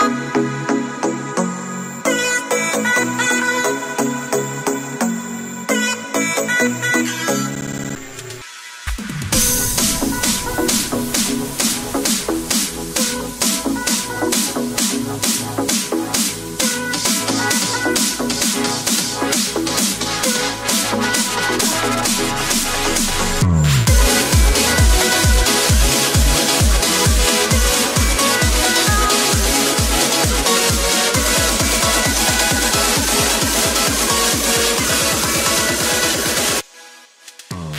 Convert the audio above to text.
(no speech)